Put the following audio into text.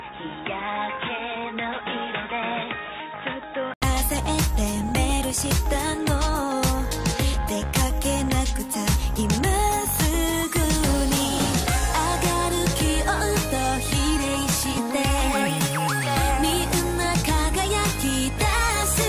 (no speech)